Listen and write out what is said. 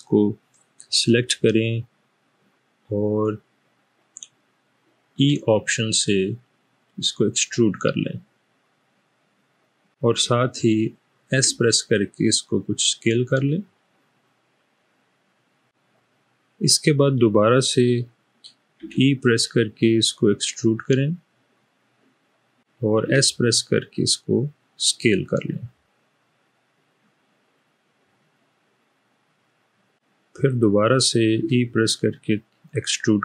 को सिलेक्ट करें और ई ऑप्शन से इसको एक्सट्रूड कर लें और साथ ही एस प्रेस करके इसको कुछ स्केल कर लें। इसके बाद दोबारा से ई प्रेस करके इसको एक्सट्रूड करें और एस प्रेस करके इसको स्केल कर लें। फिर दोबारा से ई प्रेस करके एक्सट्रूड